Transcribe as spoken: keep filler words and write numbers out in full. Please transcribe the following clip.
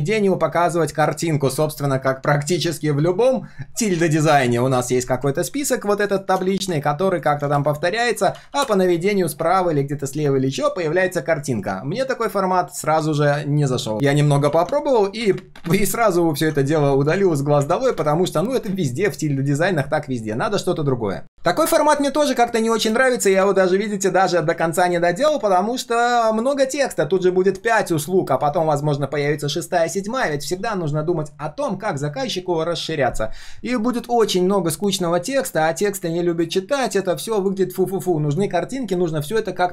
Дению показывать картинку, собственно, как практически в любом тильдо-дизайне. У нас есть какой-то список вот этот табличный, который как-то там повторяется, а по наведению справа или где-то слева или что появляется картинка. Мне такой формат сразу же не зашел. Я немного попробовал и, и сразу все это дело удалил с глаз долой, потому что, ну, это везде, в тильдо-дизайнах так везде. Надо что-то другое. Такой формат мне тоже как-то не очень нравится. Я его даже, видите, даже до конца не доделал, потому что много текста. Тут же будет пять услуг, а потом, возможно, появится шестая, седьмая. Ведь всегда нужно думать о том, как заказчику расширяться. И будет очень много скучного текста, а текста не любят читать. Это все выглядит фу-фу-фу. Нужны картинки, нужно все это как